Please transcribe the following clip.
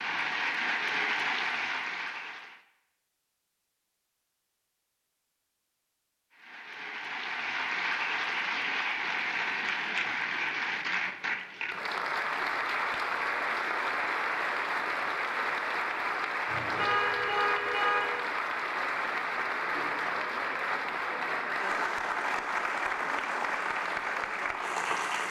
(no speech)